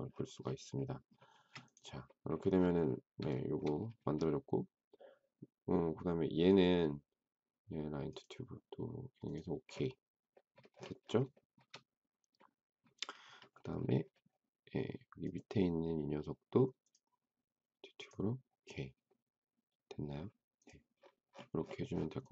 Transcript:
볼 수가 있습니다. 자, 이렇게 되면은 네, 요거 만들어졌고, 그 다음에 얘는 라인 투 튜브 또 기능에서 오케이 됐죠? 그 다음에 여기 밑에 있는 이 녀석도 튜브로 오케이 됐나요? 네. 이렇게 해주면 될 것 같아요.